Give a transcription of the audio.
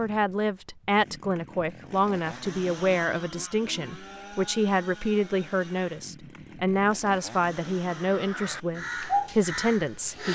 had lived at Glennaquoich long enough to be aware of a distinction which he had repeatedly heard noticed, and now satisfied that he had no interest with, his attendance, he